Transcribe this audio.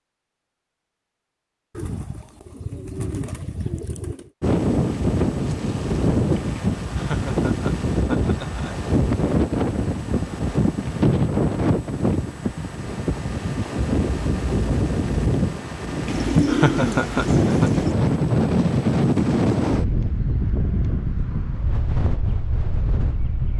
(no speech)